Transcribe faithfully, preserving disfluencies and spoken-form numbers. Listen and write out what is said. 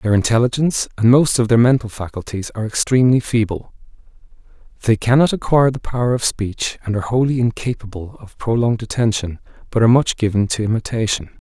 Their intelligence and most of their mental faculties are extremely feeble. They cannot acquire the power of speech and are wholly incapable of prolonged attention, but are much given to imitation.